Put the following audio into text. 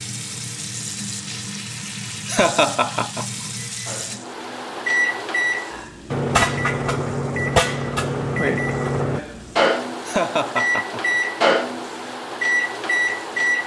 Wait.